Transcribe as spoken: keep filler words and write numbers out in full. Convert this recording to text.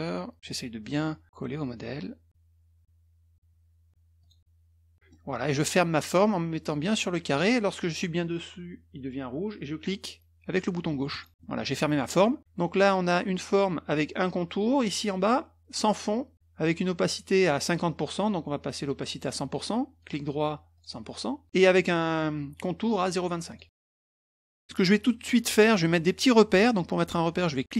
J'essaye de bien coller au modèle. Voilà, et je ferme ma forme en me mettant bien sur le carré. Lorsque je suis bien dessus, il devient rouge, et je clique avec le bouton gauche. Voilà, j'ai fermé ma forme. Donc là, on a une forme avec un contour, ici en bas, sans fond, avec une opacité à cinquante pour cent, donc on va passer l'opacité à cent pour cent, clic droit, cent pour cent, et avec un contour à zéro virgule vingt-cinq. Ce que je vais tout de suite faire, je vais mettre des petits repères. Donc pour mettre un repère, je vais cliquer